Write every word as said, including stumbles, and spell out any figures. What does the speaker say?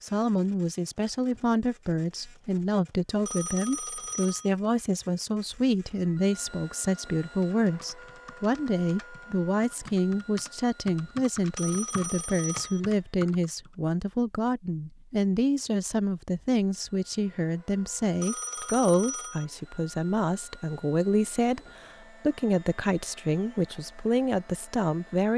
Salmon was especially fond of birds and loved to talk with them because their voices were so sweet and they spoke such beautiful words. One day, the wise king was chatting pleasantly with the birds who lived in his wonderful garden. And these are some of the things which he heard them say. "Go, I suppose I must," Uncle Wiggily said, looking at the kite string which was pulling at the stump very